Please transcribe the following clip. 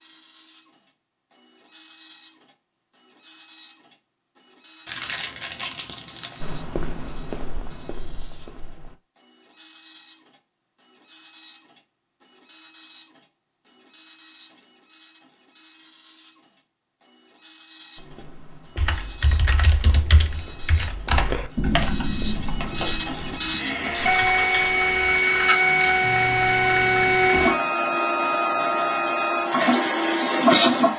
(no speech)